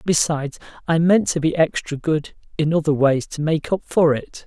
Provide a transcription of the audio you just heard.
Besides, I'm meant to be extra good in other ways to make up for it.